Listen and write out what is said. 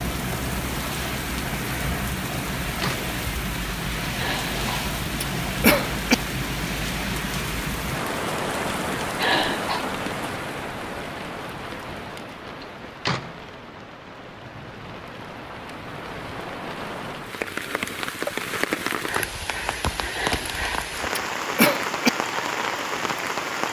(no speech)